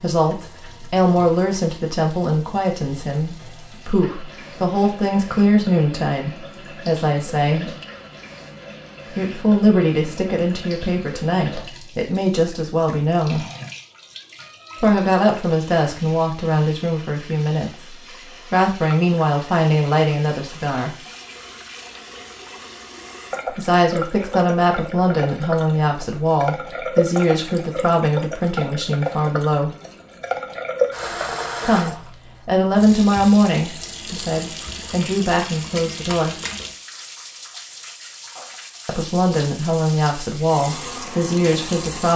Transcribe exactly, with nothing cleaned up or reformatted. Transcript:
Result, Aylmore lures him to the temple and quietens him. Poof, the whole thing's clear as noontide, as I say. You're at full liberty to stick it into your paper tonight. It may just as well be known. Fargo got up from his desk and walked around his room for a few minutes, Rathbury meanwhile finding and lighting another cigar. His eyes were fixed on a map of London that hung on the opposite wall. His ears heard the throbbing of the printing machine far below. "Come, at eleven tomorrow morning," he said, and drew back and closed the door. Map of London that hung on the opposite wall. His ears heard the throbbing